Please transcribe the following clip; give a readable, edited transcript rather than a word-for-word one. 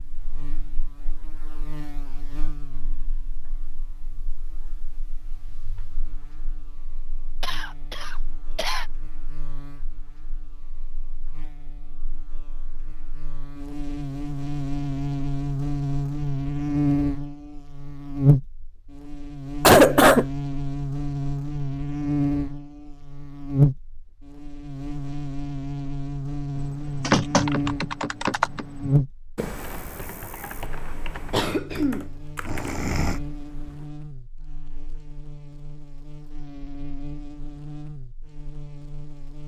(no speech)